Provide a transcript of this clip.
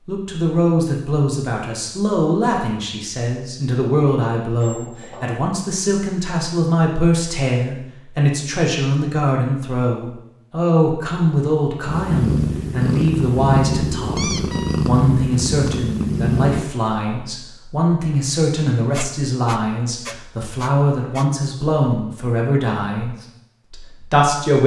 Look to the rose that blows about us. Lo, laughing, she says, into the world I blow. At once the silken tassel of my purse tear, and its treasure on the garden throw. Oh, come with old Chiron, and leave the wise to talk. One thing is certain, that life flies. One thing is certain, and the rest is lies. The flower that once has blown forever dies. Dust your